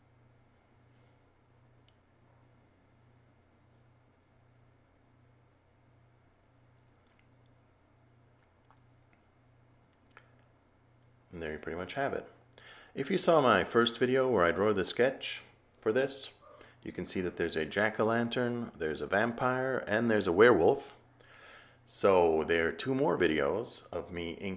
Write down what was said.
And there you pretty much have it. If you saw my first video where I drew the sketch for this, you can see that there's a jack-o'-lantern, there's a vampire, and there's a werewolf. So there are 2 more videos of me